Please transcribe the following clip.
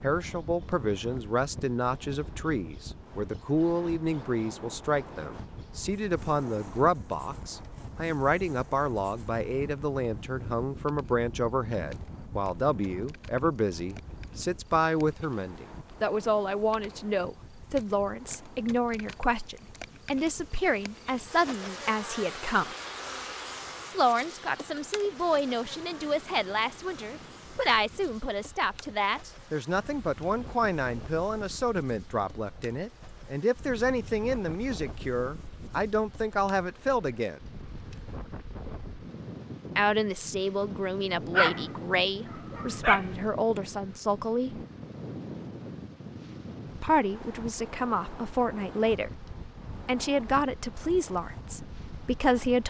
Perishable provisions rest in notches of trees, where the cool evening breeze will strike them. Seated upon the grub box, I am writing up our log by aid of the lantern hung from a branch overhead, while W, ever busy, sits by with her mending. That was all I wanted to know, said Lawrence, ignoring her question, and disappearing as suddenly as he had come. Lawrence got some silly boy notion into his head last winter, but I soon put a stop to that. There's nothing but one quinine pill and a soda mint drop left in it, and if there's anything in the music cure, I don't think I'll have it filled again. Out in the stable grooming up Lady Grey, responded her older son sulkily. Party which was to come off a fortnight later, and she had got it to please Lawrence, because he had told